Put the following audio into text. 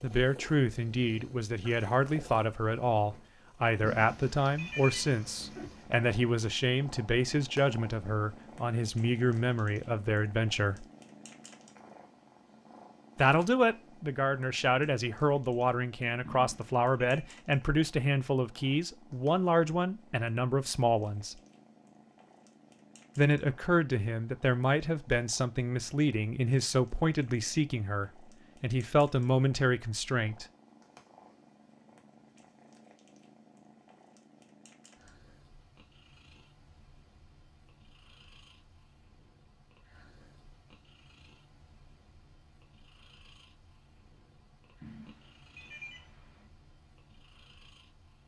The bare truth, indeed, was that he had hardly thought of her at all, either at the time or since, and that he was ashamed to base his judgment of her on his meager memory of their adventure. "That'll do it!" the gardener shouted as he hurled the watering can across the flower bed and produced a handful of keys, one large one and a number of small ones. Then it occurred to him that there might have been something misleading in his so pointedly seeking her, and he felt a momentary constraint.